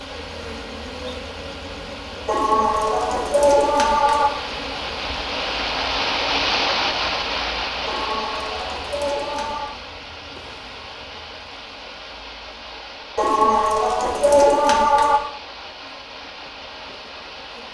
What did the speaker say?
(no speech)